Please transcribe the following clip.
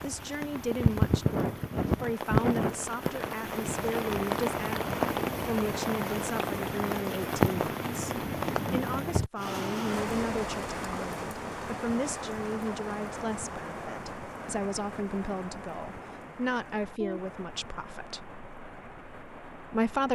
This journey did him much good, for he found that the softer atmosphere relieved his appetite, from which he had been suffering for nearly 18 months. In August following, he made another trip to Ireland, but from this journey he derived less benefit, as I was often compelled to go, not, I fear, with much profit. My father